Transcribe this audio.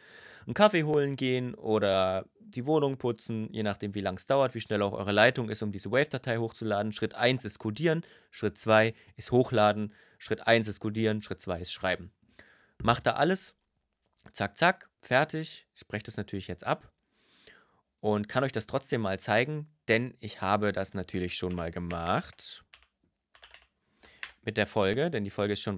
'N Kaffee holen gehen oder die Wohnung putzen, je nachdem, wie lang es dauert, wie schnell auch eure Leitung ist, um diese Wave-Datei hochzuladen. Schritt 1 ist Codieren, Schritt 2 ist Hochladen, Schritt 1 ist Codieren, Schritt 2 ist Schreiben. Macht da alles, zack, zack, fertig. Ich breche das natürlich jetzt ab und kann euch das trotzdem mal zeigen, denn ich habe das natürlich schon mal gemacht mit der Folge, denn die Folge ist schon